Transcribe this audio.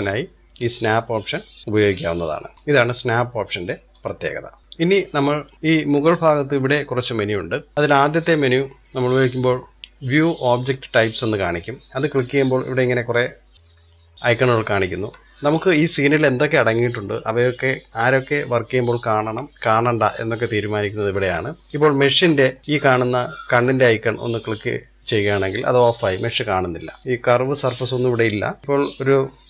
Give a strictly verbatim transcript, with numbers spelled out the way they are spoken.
നായി ഈ snap option ഉപയോഗിക്കാവുന്നതാണ്. ഇതാണ് സ്നാപ്പ് ഓപ്ഷന്റെ പ്രത്യേകത. ഇനി നമ്മൾ ഈ മുകൾ ഭാഗത്ത് ഇവിടെ കുറച്ച് മെനു ഉണ്ട്. അതിൽ ആദ്യത്തെ മെനു നമ്മൾ ഉപയോഗിക്കുമ്പോൾ വ്യൂ ഓബ്ജക്റ്റ് ടൈപ്സ് എന്ന് കാണിക്കും. അത് ക്ലിക്ക് ചെയ്യുമ്പോൾ ഇവിടെ ഇങ്ങനെ കുറേ ഐക്കണുകൾ കാണിക്കുന്നു. നമുക്ക് ഈ സീനിൽ എന്തൊക്കെ അടങ്ങിയിട്ടുണ്ട്, അവയൊക്കെ ആരൊക്കെ വർക്ക് ചെയ്യുമ്പോൾ കാണണം കാണണ്ട എന്നൊക്കെ തീരുമാനിക്കുന്നത് ഇവിടെയാണ്. ഇപ്പോൾ മെഷിന്റെ ഈ കാണുന്ന കണ്ണിന്റെ ഐക്കൺ ഒന്ന് ക്ലിക്ക് ചെയ്യുകയാണെങ്കിൽ അത് ഓഫായി, മെഷ് കാണുന്നില്ല. ഈ കർവ് സർഫസ് ഒന്നും ഇവിടെ ഇല്ല. ഇപ്പോൾ ഒരു